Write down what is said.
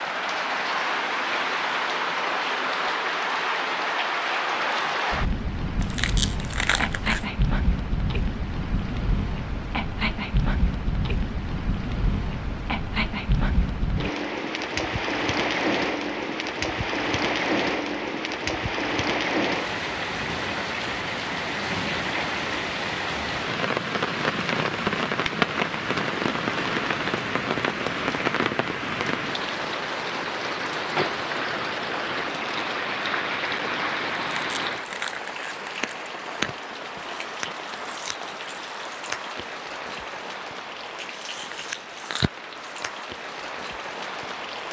(no speech)